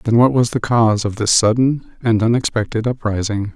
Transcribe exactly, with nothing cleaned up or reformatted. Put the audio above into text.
Then what was the cause of this sudden and unexpected uprising?